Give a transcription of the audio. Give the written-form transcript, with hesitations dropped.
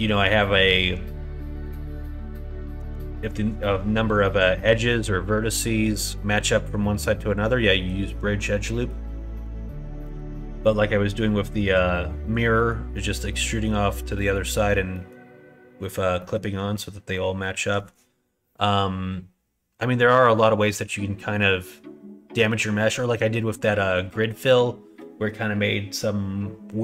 you know, I have if the number of edges or vertices match up from one side to another, yeah, you use bridge edge loop. But like I was doing with the mirror, it's just extruding off to the other side and with clipping on so that they all match up. I mean, there are a lot of ways that you can kind of damage your mesh, or like I did with that grid fill, where it kind of made some